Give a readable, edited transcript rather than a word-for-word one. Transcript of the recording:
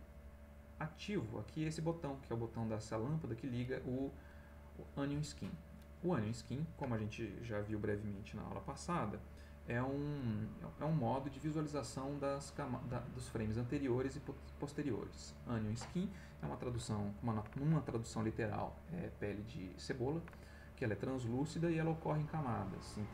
ativo aqui esse botão, que é o botão dessa lâmpada que liga o Onion Skin. O Onion Skin, como a gente já viu brevemente na aula passada, é um modo de visualização dos frames anteriores e posteriores. Onion Skin é uma tradução literal, é pele de cebola, que ela é translúcida e ela ocorre em camadas.